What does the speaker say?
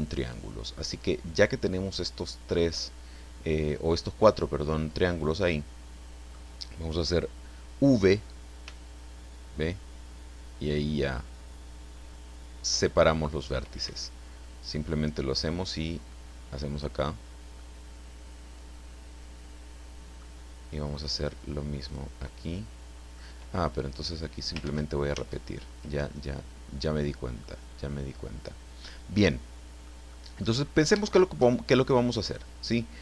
triángulos. Así que ya que tenemos estos cuatro triángulos ahí, vamos a hacer V, ¿ve? Y ahí ya separamos los vértices. Simplemente lo hacemos y hacemos acá. Y vamos a hacer lo mismo aquí. Pero entonces aquí simplemente voy a repetir. Ya me di cuenta. Bien. Entonces pensemos que lo que vamos a hacer, ¿sí?